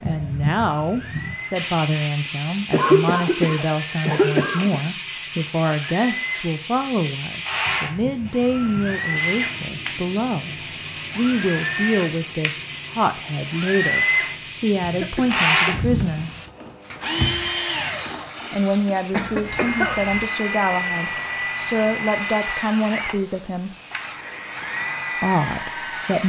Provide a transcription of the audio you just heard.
"And now," said Father Anselm, as the monastery bell sounded once more, "if our guests will follow us, the midday meal awaits us below. We will deal with this hothead later," he added, pointing to the prisoner. And when he had received him, he said unto Sir Galahad, "Sir, let death come when it pleaseth him." "Odd, that